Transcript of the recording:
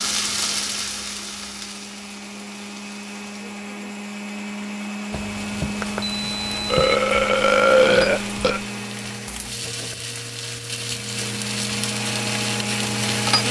(no speech)